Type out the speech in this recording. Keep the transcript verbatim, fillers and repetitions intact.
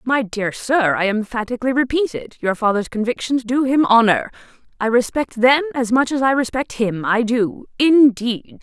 My dear sir, I emphatically repeat it. Your father's convictions do him honor. I respect them as much as I respect him, I do, indeed.